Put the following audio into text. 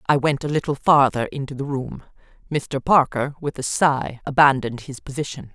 I went a little farther into the room. Mr. Parker, with a sigh, abandoned his position.